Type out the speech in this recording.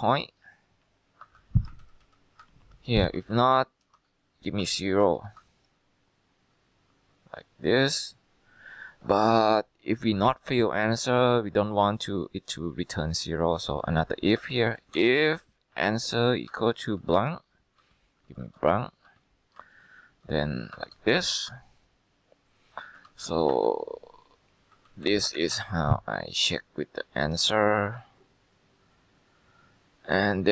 point. Here, if not, give me 0. Like this. But if we not fill answer, we don't want it to return 0. So another if here. If answer equal to blank, give me blank. Then like this. So this is how I check with the answer. And